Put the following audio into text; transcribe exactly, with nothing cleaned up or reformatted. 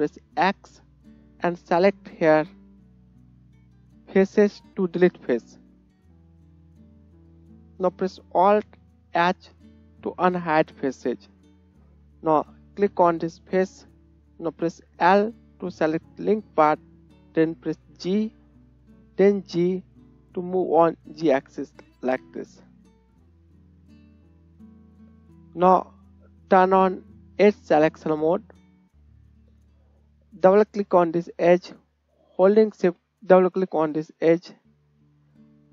press X and select here faces to delete face. Now press Alt H to unhide faces. Now click on this face. Now press L to select link path, then press G, then G to move on G axis like this. Now turn on edge selection mode. Double click on this edge, holding shift, double click on this edge.